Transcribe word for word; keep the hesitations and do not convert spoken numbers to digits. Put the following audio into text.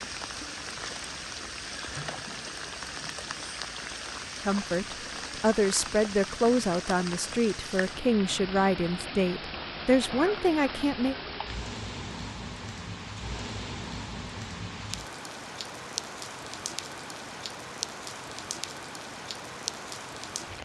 Comfort. Others spread their clothes out on the street, for a king should ride in state. There's one thing I can't make...